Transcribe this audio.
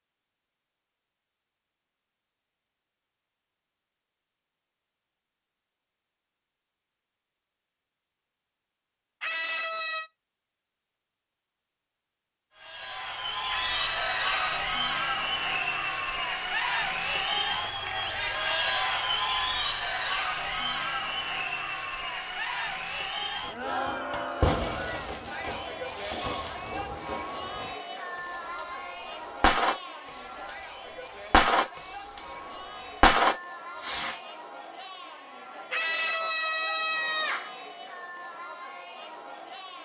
(no speech)